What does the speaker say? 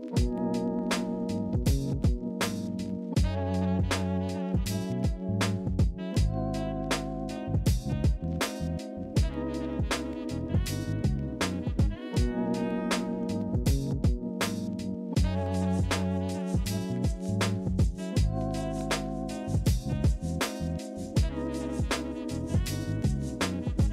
(no speech)